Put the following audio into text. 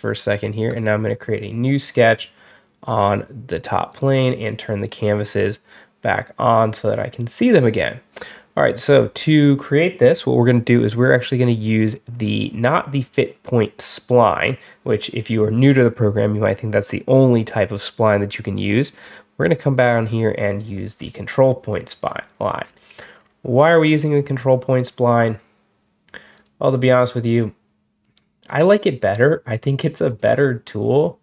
for a second here, and now I'm going to create a new sketch on the top plane and turn the canvases back on so that I can see them again. All right, so to create this, what we're going to do is we're actually going to use not the fit point spline, which if you are new to the program, you might think that's the only type of spline that you can use. We're going to come down here and use the control point spline. Why are we using the control point spline? Well, to be honest with you, I like it better. I think it's a better tool